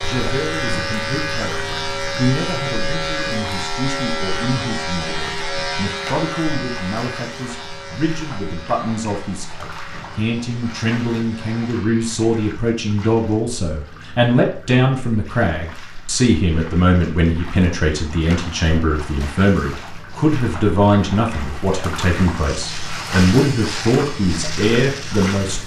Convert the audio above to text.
Javert was a complete character. He never had a wrinkle in his duty or in his uniform. Methodical with malefactors, rigid with the buttons of his coat. Panting, trembling Kangaroo saw the approaching dog also, and leapt down from the crag. See him at the moment when he penetrated the antechamber of the infirmary, could have divined nothing of what had taken place, and would have thought his air the most